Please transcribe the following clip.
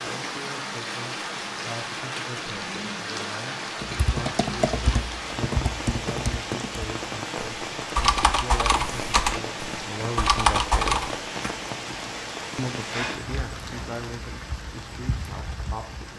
Here, these are the streets now.